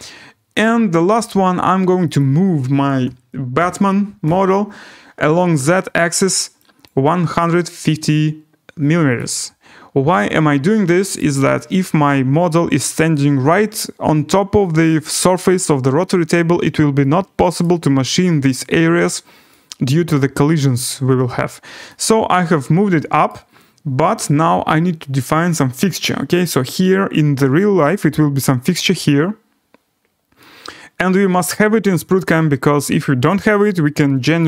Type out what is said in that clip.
And the last one, I'm going to move my Batman model along that axis 150 millimeters. Why am I doing this? Is that if my model is standing right on top of the surface of the rotary table, it will be not possible to machine these areas due to the collisions we will have. So I have moved it up, but now I need to define some fixture. Okay, so here in the real life it will be some fixture here. And we must have it in SprutCam, because if we don't have it, we can generate